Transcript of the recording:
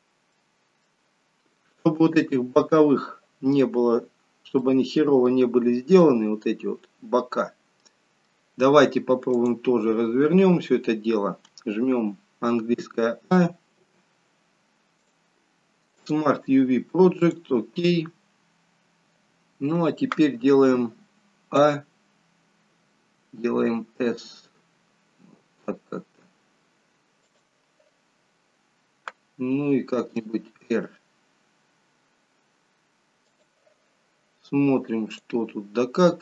Чтобы вот этих боковых не было, чтобы они херово не были сделаны, вот эти вот бока. Давайте попробуем тоже развернем все это дело. Жмем английское А. Smart UV Project, окей. Ну а теперь делаем А, делаем С. Так как-то. Ну и как-нибудь R. Смотрим, что тут да как.